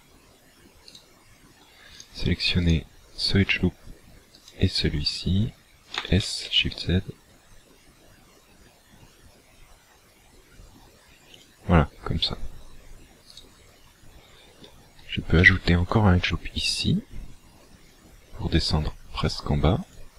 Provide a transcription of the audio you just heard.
Sélectionnez Switch Loop et celui-ci, S, Shift Z. Voilà, comme ça. Je peux ajouter encore un edge loop ici, pour descendre presque en bas.